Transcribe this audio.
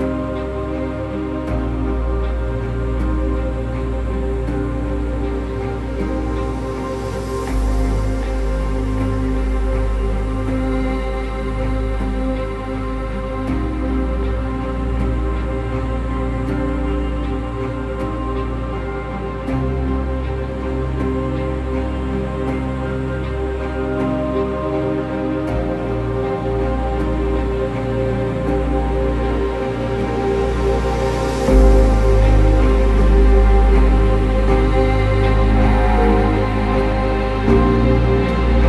(no speech)